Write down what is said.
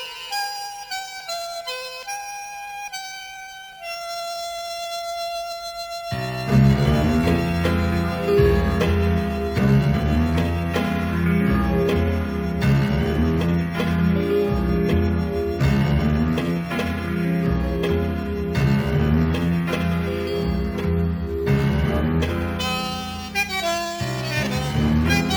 (no speech)